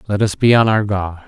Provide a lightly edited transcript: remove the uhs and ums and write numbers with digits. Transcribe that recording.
Let us be on our guard.